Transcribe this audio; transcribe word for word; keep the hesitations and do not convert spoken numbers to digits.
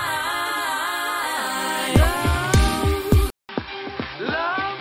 (no speech)